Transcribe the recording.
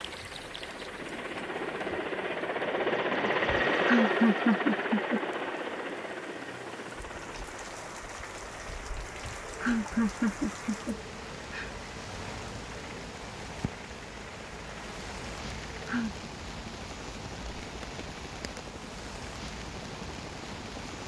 (no speech)